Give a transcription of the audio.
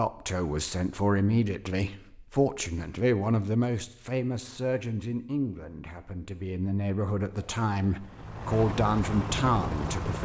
Doctor was sent for immediately. Fortunately, one of the most famous surgeons in England happened to be in the neighborhood at the time, called down from town to perform